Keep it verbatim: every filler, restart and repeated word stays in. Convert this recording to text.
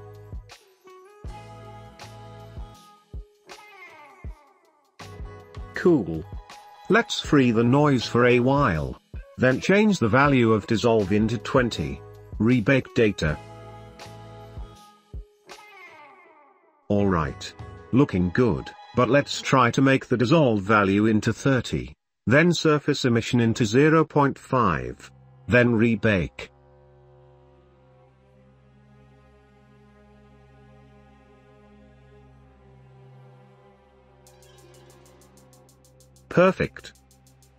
Cool. Let's free the noise for a while. Then change the value of dissolve into twenty. Rebake data. Alright. Looking good, but let's try to make the dissolve value into thirty. Then surface emission into zero point five. Then rebake. Perfect.